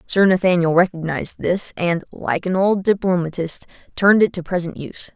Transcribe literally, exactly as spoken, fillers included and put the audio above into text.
Sir Nathaniel recognized this and, like an old diplomatist, turned it to present use.